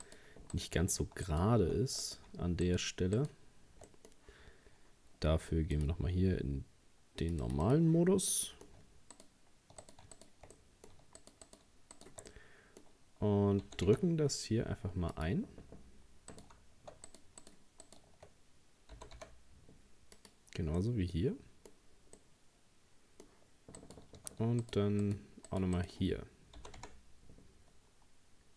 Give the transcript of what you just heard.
nicht ganz so gerade ist an der Stelle. Dafür gehen wir nochmal hier in den normalen Modus. Und drücken das hier einfach mal ein. Genauso wie hier. Und dann auch nochmal hier.